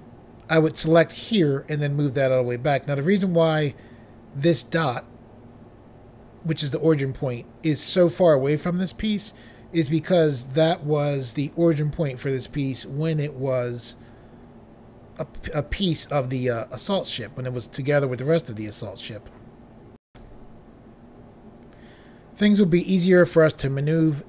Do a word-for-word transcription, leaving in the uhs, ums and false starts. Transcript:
I would select here and then move that all the way back. Now the reason why this dot, which is the origin point, is so far away from this piece is because that was the origin point for this piece when it was a, a piece of the uh, assault ship, when it was together with the rest of the assault ship. Things will be easier for us to maneuver